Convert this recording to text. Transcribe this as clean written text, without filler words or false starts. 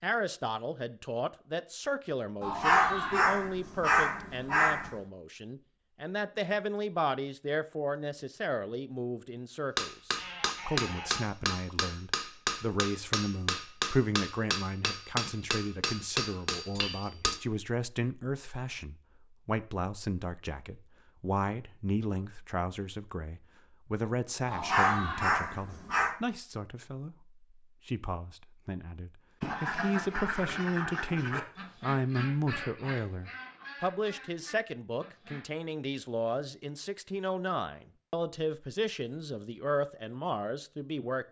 Aristotle had taught that circular motion was the only perfect and natural motion, and that the heavenly bodies therefore necessarily moved in circles. Colden what Snap and I had learned, the rays from the moon, proving that Grantline had concentrated a considerable ore body. She was dressed in Earth fashion, white blouse and dark jacket, wide, knee-length trousers of gray, with a red sash her own touch of color. Nice sort of fellow. She paused, then added, if he's a professional entertainer, I'm a motor oiler. Published his second book containing these laws in 1609, relative positions of the Earth and Mars to be worked